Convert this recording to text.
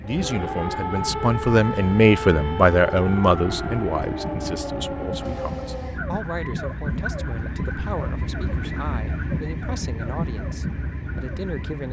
These uniforms had been spun for them and made for them by their own mothers and wives and sisters, Wall Street comments. All writers have borne testimony to the power of a speaker's eye in impressing an audience. At a dinner given